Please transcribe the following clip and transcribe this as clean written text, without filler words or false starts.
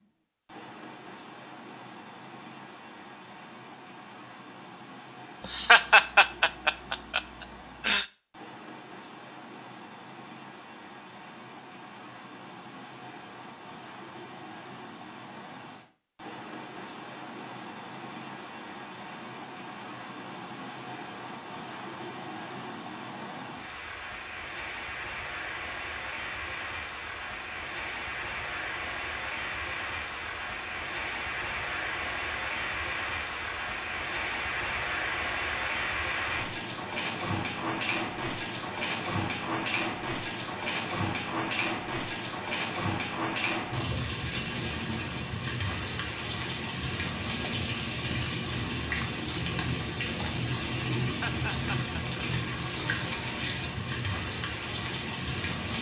(no speech)